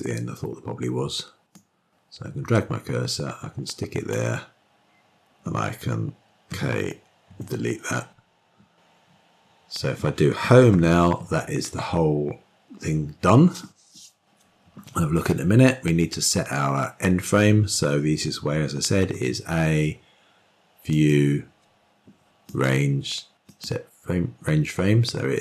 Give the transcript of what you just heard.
the end I thought there probably was. So I can drag my cursor, I can stick it there, and I can delete that. So if I do home now, that is the whole thing done. I'll have a look in a minute. We need to set our end frame. So the easiest way, as I said, is a view range set frame range frame. So